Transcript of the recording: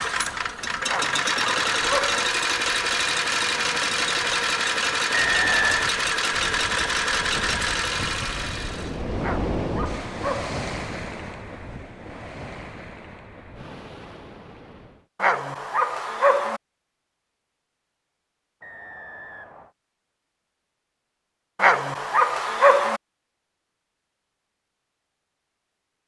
(no speech)